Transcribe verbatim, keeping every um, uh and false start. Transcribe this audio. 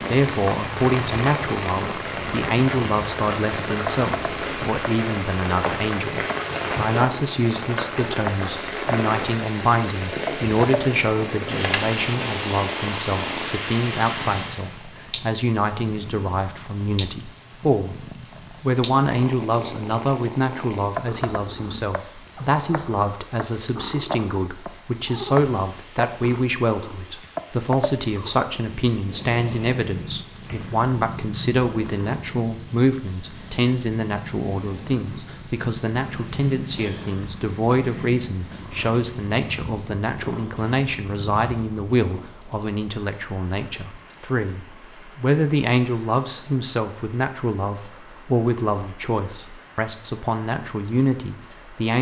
Therefore, according to natural love, the angel loves God less than self, or even than another angel. Dionysius uses the terms uniting and binding in order to show the derivation of love from self to things outside self, as uniting is derived from unity. four. Whether one angel loves another with natural love as he loves himself, that is loved as a subsisting good, which is so loved that we wish well to it. The falsity of such an opinion stands in evidence, if one but consider whither natural movement tends in the natural order of things, because the natural tendency of things devoid of reason shows the nature of the natural inclination residing in the will of an intellectual nature. three. Whether the angel loves himself with natural love, or with love of choice, rests upon natural unity. The